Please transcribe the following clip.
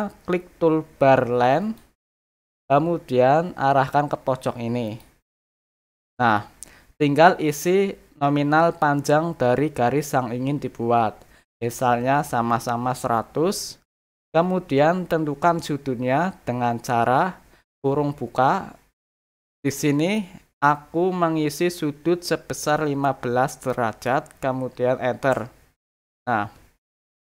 klik toolbar lamp, kemudian arahkan ke pojok ini. Nah, tinggal isi nominal panjang dari garis yang ingin dibuat. Misalnya sama-sama 100. Kemudian tentukan judulnya dengan cara kurung buka. Di sini aku mengisi sudut sebesar 15 derajat, kemudian enter. Nah,